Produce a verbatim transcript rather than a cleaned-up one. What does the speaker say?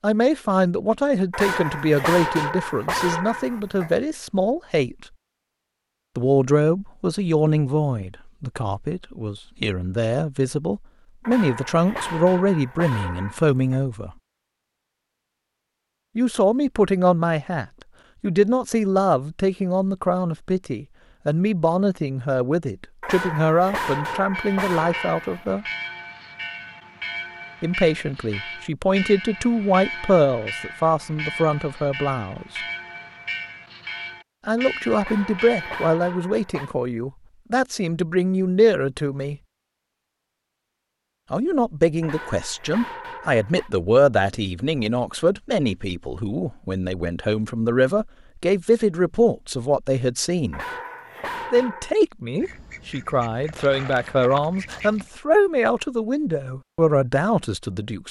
I may find that what I had taken to be a great indifference is nothing but a very small hate. The wardrobe was a yawning void. The carpet was here and there visible. Many of the trunks were already brimming and foaming over. You saw me putting on my hat. You did not see Love taking on the crown of pity, and me bonneting her with it, tripping her up and trampling the life out of her. Impatiently, she pointed to two white pearls that fastened the front of her blouse. I looked you up in Debrett while I was waiting for you. That seemed to bring you nearer to me. Are you not begging the question? I admit there were that evening in Oxford many people who, when they went home from the river, gave vivid reports of what they had seen. Then take me, she cried, throwing back her arms, and throw me out of the window. There were a doubt as to the Duke's